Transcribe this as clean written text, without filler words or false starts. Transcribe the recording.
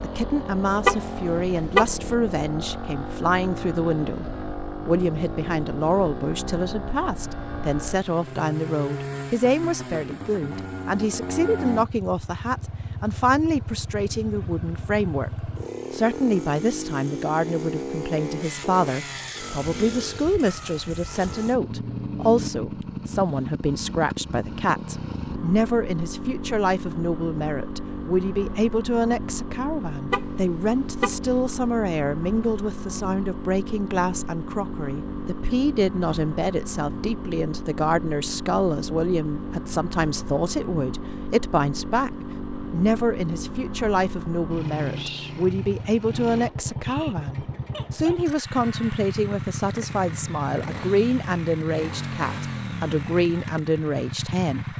The kitten, a mass of fury and lust for revenge, came flying through the window. William hid behind a laurel bush till it had passed, then set off down the road. His aim was fairly good, and he succeeded in knocking off the hat and finally prostrating the wooden framework. Certainly by this time the gardener would have complained to his father. Probably the schoolmistress would have sent a note. Also, someone had been scratched by the cat. Never in his future life of noble merit would he be able to annex a caravan. They rent the still summer air mingled with the sound of breaking glass and crockery. The pea did not embed itself deeply into the gardener's skull as William had sometimes thought it would. It bounced back. Never in his future life of noble merit would he be able to annex a caravan. Soon he was contemplating with a satisfied smile a green and enraged cat and a green and enraged hen.